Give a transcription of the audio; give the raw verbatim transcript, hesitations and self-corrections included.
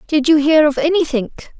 Did you hear of anything?